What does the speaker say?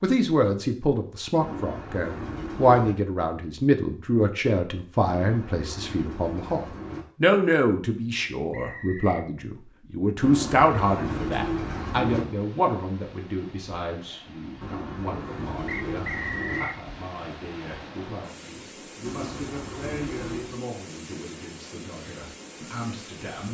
With these words he pulled up the smock frock, and, winding it around his middle, drew a chair to the fire and placed his feet upon the hob. "No, to be sure," replied the Jew. "You were too stout-hearted for that. I don't know one of 'em that would do it besides you. Not one of 'em, my dear." "My dear," replied the Jew, "you must get up very early in the morning to win against the Dodger. Amsterdam